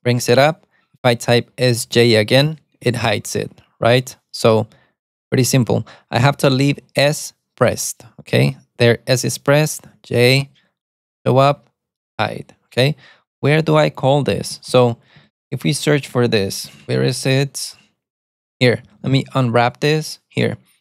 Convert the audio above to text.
brings it up. If I type SJ again, it hides it, right? So pretty simple. I have to leave S pressed, okay? There, S is pressed, J, show up, hide, okay? Where do I call this? So if we search for this, where is it? Here, let me unwrap this here.